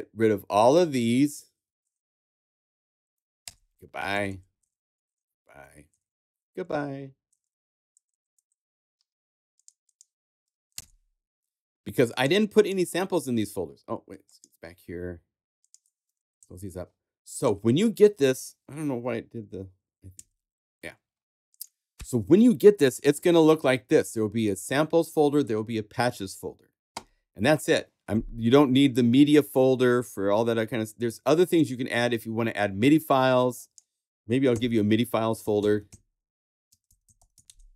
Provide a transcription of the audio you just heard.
Get rid of all of these. Goodbye. Bye. Goodbye. Because I didn't put any samples in these folders. Oh, wait, it's back here. Close these up. So when you get this, I don't know why it did the, yeah. So when you get this, it's going to look like this. There will be a samples folder. There will be a patches folder. And that's it. You don't need the media folder for all that kind of, there's other things you can add if you want to add MIDI files. Maybe I'll give you a MIDI files folder.